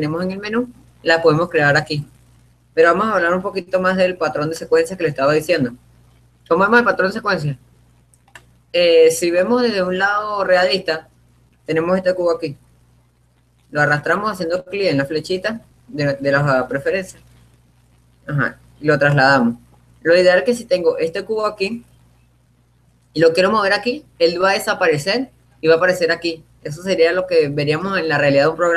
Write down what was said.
tenemos en el menú, la podemos crear aquí. Pero vamos a hablar un poquito más del patrón de secuencia que le estaba diciendo. ¿Cómo vemos el patrón de secuencia? Si vemos desde un lado realista, tenemos este cubo aquí. Lo arrastramos haciendo clic en la flechita de las preferencias. Y lo trasladamos. Lo ideal es que si tengo este cubo aquí y lo quiero mover aquí, él va a desaparecer y va a aparecer aquí. Eso sería lo que veríamos en la realidad de un programa.